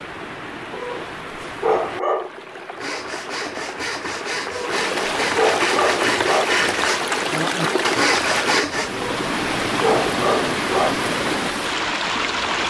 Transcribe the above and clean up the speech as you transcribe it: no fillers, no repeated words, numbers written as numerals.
(no speech)